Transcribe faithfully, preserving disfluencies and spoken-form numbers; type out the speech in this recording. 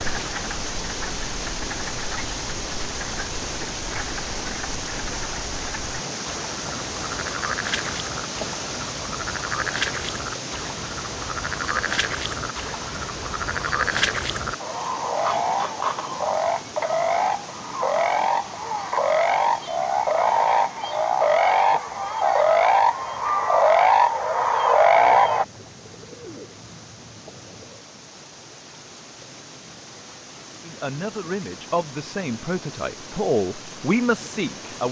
Another image of the same prototype. Paul, we must seek a